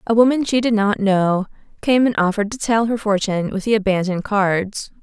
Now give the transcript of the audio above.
A woman she did not know came and offered to sell her fortune with the abandoned cards.